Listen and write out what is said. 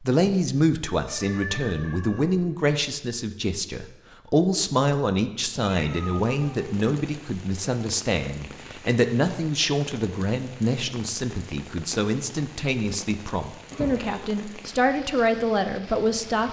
The ladies move to us in return with a winning graciousness of gesture. All smile on each side in a way that nobody could misunderstand, and that nothing short of a grand national sympathy could so instantaneously prompt. The schooner captain started to write the letter, but was stopped